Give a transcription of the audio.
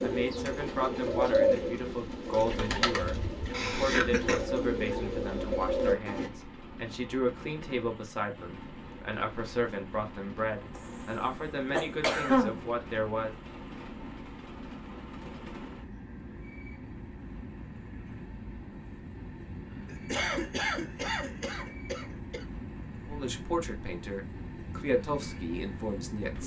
The maidservant brought them water in a beautiful golden ewer, and poured it into a silver basin for them to wash their hands. And she drew a clean table beside them. An upper servant brought them bread, and offered them many good things of what there was. Polish portrait painter Kwiatowski informs Nietzsche